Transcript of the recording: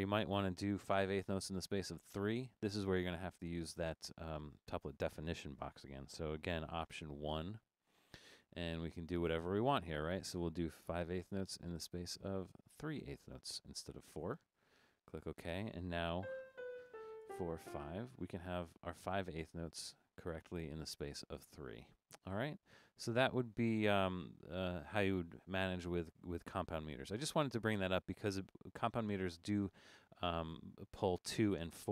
You might want to do 5/8 notes in the space of 3. This is where you're going to have to use that tuplet definition box again. So again, option 1. And we can do whatever we want here, right? So we'll do 5/8 notes in the space of 3/8 notes instead of 4. Click OK. And now for 5, we can have our 5/8 notes correctly in the space of 3. All right, so that would be how you would manage with compound meters. I just wanted to bring that up because compound meters do pull 2 and 4.